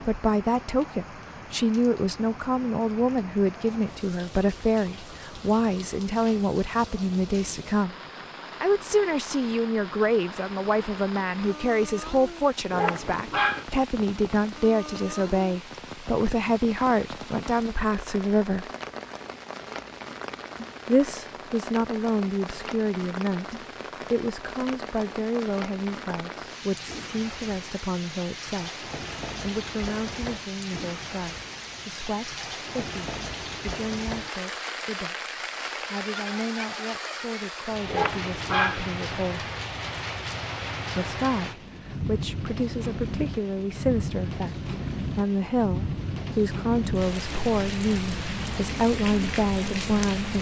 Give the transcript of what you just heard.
but by that token she knew it was no common old woman who had given it to her, but a fairy, wise in telling what would happen in the days to come. "I would sooner see you in your grave than the wife of a man who carries his whole fortune on his back." Tephany did not dare to disobey, but with a heavy heart went down the path to the river. This was not alone the obscurity of night. It was caused by very low hanging clouds, which seemed to rest upon the hill itself, and which were mounting and filling the whole sky. The sweat, the heat, the journey on foot, the dust, added I know not what sordid quality to this dilapidated whole. The sky, which produces a particularly sinister effect, and the hill, whose contour was poor and mean, was outlined vague and bland